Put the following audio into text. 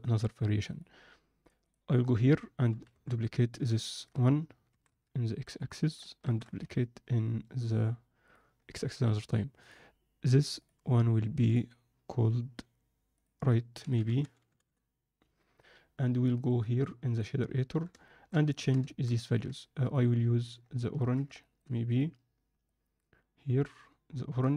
another variation. I will go here and duplicate this one in the x-axis and duplicate in the x-axis another time. This one will be called right maybe, and we'll go here in the shader editor and change these values. I will use the orange maybe here, the orange.